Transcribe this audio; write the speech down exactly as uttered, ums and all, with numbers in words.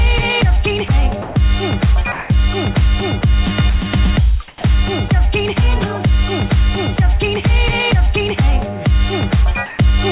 (no speech)